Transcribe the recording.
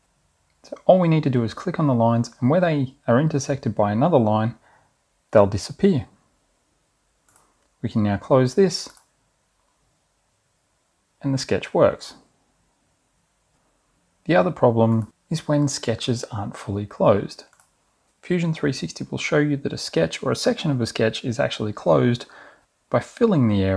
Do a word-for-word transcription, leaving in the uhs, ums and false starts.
So all we need to do is click on the lines, and where they are intersected by another line, they'll disappear. We can now close this, and the sketch works. The other problem is when sketches aren't fully closed. Fusion three sixty will show you that a sketch or a section of a sketch is actually closed by filling the area